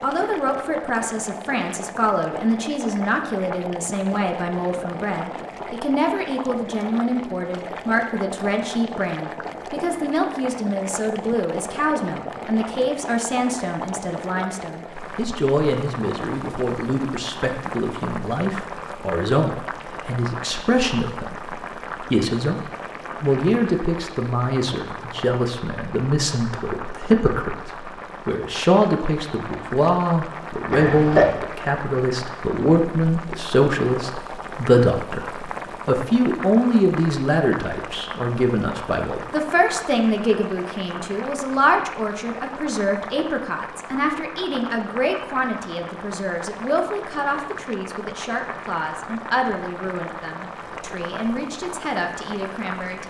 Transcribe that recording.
Although the Roquefort process of France is followed and the cheese is inoculated in the same way by mold from bread, it can never equal the genuine imported, marked with its red sheep brand, because the milk used in Minnesota Blue is cow's milk, and the caves are sandstone instead of limestone. His joy and his misery before the ludicrous spectacle of human life are his own, and his expression of them is his own. Molière depicts the miser, the jealous man, the misanthrope, the hypocrite, whereas Shaw depicts the bourgeois, the rebel, the capitalist, the workman, the socialist, the doctor. A few only of these latter types are given us by Molière. The first thing that Gigaboo came to was a large orchard of preserved apricots, and after eating a great quantity of the preserves, it willfully cut off the trees with its sharp claws and utterly ruined them. Tree and reached its head up to eat a cranberry